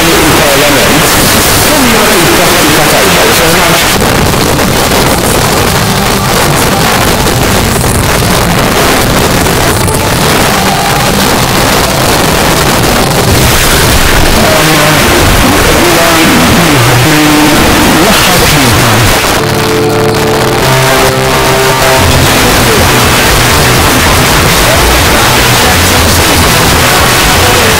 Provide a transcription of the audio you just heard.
Parlamento Comunale di Castello.